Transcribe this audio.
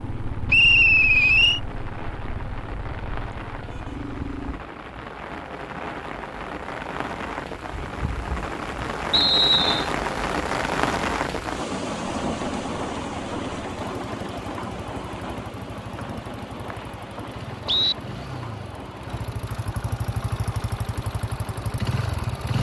(no speech)